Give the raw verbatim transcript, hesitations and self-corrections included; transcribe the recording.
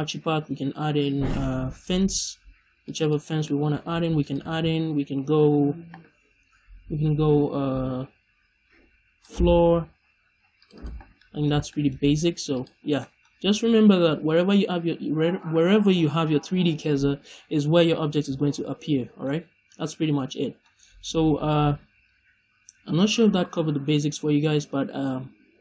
part, we can add in uh, fence, whichever fence we want to add in, we can add in. We can go, we can go uh, floor, and that's pretty basic. So yeah, just remember that wherever you have your wherever you have your three D cursor is where your object is going to appear. All right, that's pretty much it. So uh, I'm not sure if that covered the basics for you guys, but um,